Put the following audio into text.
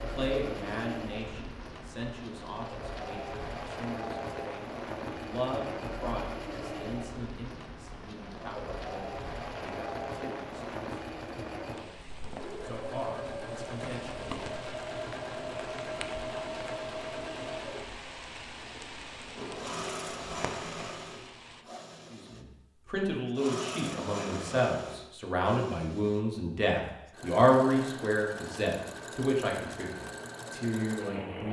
Play, imagination, sensuous objects of nature, consumers of faith, love, and pride as the instant impulse and moving power of all activities. So far, it's contention. Printed a little sheet among themselves, surrounded by wounds and death, the armory square gazette, to which I contributed.